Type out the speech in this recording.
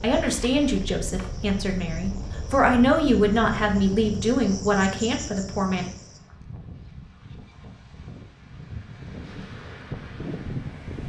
"I understand you, Joseph," answered Mary, "for I know you would not have me leave doing what I can for the poor man."